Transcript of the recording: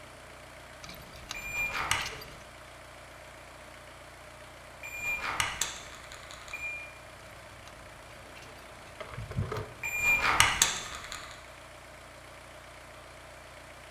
(no speech)